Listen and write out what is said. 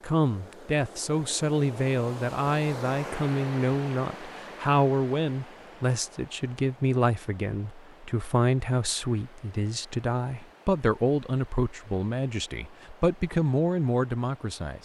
Come, death so subtly veiled that I thy coming know not how or when, lest it should give me life again, to find how sweet it is to die. But their old unapproachable majesty but become more and more democratized.